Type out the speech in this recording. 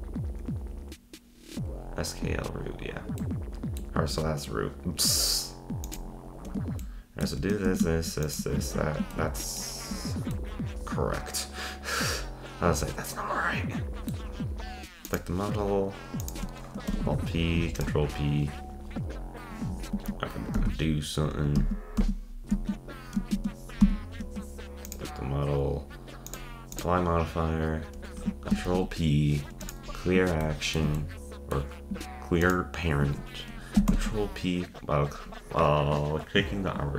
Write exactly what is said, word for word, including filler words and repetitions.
S K L root, yeah. Alright, so that's root. Oops. Alright, so do this, this, this, this, that. That's correct. I was like, that's not right. Select the model. Alt P, Control P. I'm gonna do something. Select the model. Apply modifier. Control P. Clear action. Or clear parent. Control P while uh, clicking the